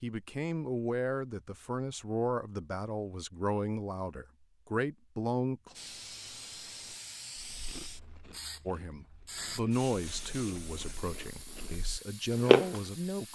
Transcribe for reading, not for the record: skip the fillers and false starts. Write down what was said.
He became aware that the furnace roar of the battle was growing louder. Great blown for him. The noise, too, was approaching. A general was no